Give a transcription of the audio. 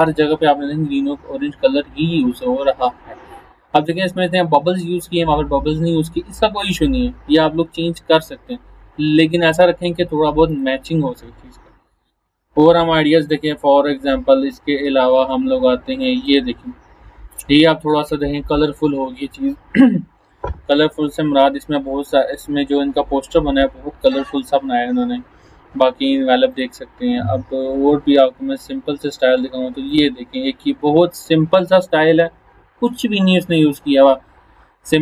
हर जगह पे आपने ग्रीन और ऑरेंज कलर ही यूज हो रहा है। अब देखें इसमें बबल्स यूज किए, वहाँ पर बबल्स नहीं यूज किए, इसका कोई इशू नहीं है, ये आप लोग चेंज कर सकते हैं, लेकिन ऐसा रखें कि थोड़ा बहुत मैचिंग हो सकती है इसका। और हम आइडियाज़ देखें, फॉर एग्जांपल इसके अलावा हम लोग आते हैं, ये देखें, ये आप थोड़ा सा देखें कलरफुल होगी चीज़। कलरफुल से मुराद इसमें बहुत सा, इसमें जो इनका पोस्टर बना है बहुत कलरफुल सा बनाया है इन्होंने, बाकी इन्वेलप देख सकते हैं। अब और भी आपको मैं सिंपल से स्टाइल दिखाऊँ तो ये देखें, एक ही बहुत सिंपल सा स्टाइल है, कुछ भी नहीं उसने यूज़ किया हुआ,